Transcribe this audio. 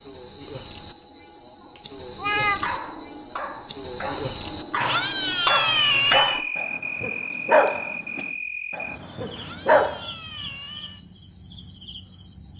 (no speech)